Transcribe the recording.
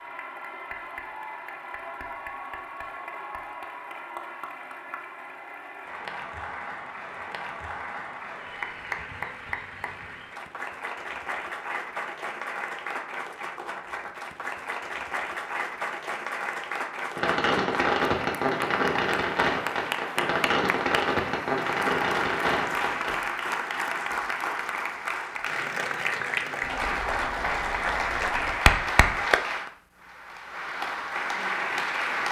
(no speech)